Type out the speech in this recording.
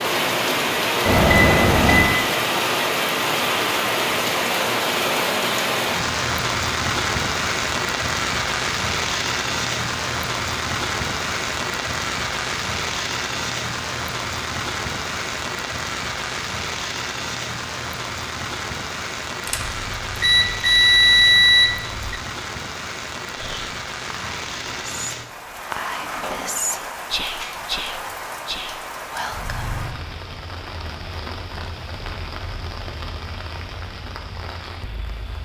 (no speech)